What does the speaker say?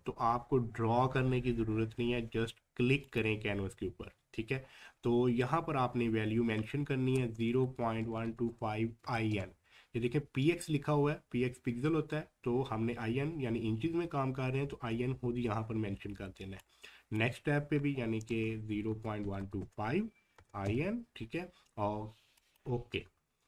तो आपको ड्रॉ करने की ज़रूरत नहीं है, जस्ट क्लिक करें कैनवस के ऊपर, ठीक है। तो यहाँ पर आपने वैल्यू मेंशन करनी है 0.125 IN। ये देखें PX लिखा हुआ है, PX पिक्सल होता है, तो हमने IN यानी इंचज़ में काम कर रहे हैं तो IN खुद यहाँ पर मेंशन कर देना है। नेक्स्ट स्टेप पे भी यानी कि 0.125 IN, ठीक है, और ओके।